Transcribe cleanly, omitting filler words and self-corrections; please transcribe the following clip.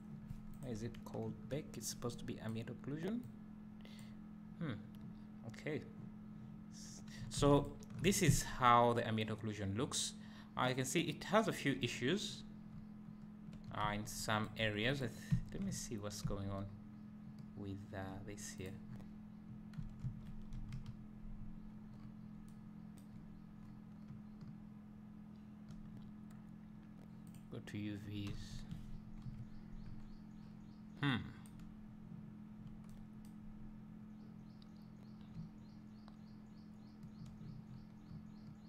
Is it called BEC? It's supposed to be ambient occlusion. Okay, so this is how the ambient occlusion looks. You can see it has a few issues in some areas. Let me see what's going on with this here. Go to UVs.